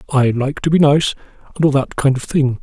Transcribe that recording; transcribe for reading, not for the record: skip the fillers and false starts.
I like to be nice, and all that kind of thing.